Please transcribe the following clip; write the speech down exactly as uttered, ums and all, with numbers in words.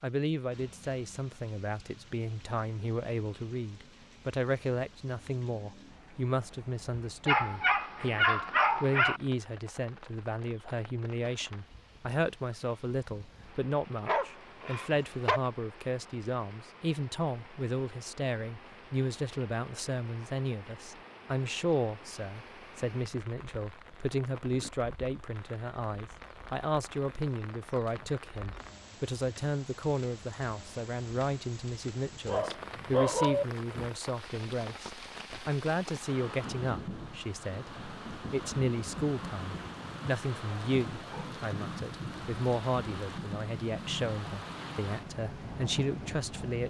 I believe I did say something about its being time he were able to read, but I recollect nothing more. You must have misunderstood me, he added, willing to ease her descent to the valley of her humiliation. I hurt myself a little, but not much, and fled for the harbour of Kirsty's arms. Even Tom, with all his staring, knew as little about the sermon as any of us. I'm sure, sir, said Missus Mitchell, putting her blue-striped apron to her eyes. I asked your opinion before I took him, but as I turned the corner of the house I ran right into Missus Mitchell's, who received me with no soft embrace. I'm glad to see you're getting up, she said. It's nearly school time. Nothing from you, I muttered, with more hardihood than I had yet shown her. At her, and she looked trustfully at